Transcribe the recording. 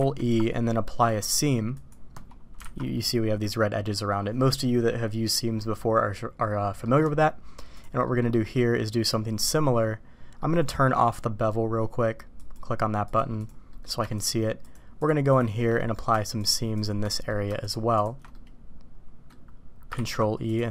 Control-E and then apply a seam, you see we have these red edges around it. Most of you that have used seams before are familiar with that. And what we're going to do here is do something similar. I'm going to turn off the bevel real quick. Click on that button so I can see it. We're going to go in here and apply some seams in this area as well. Control-E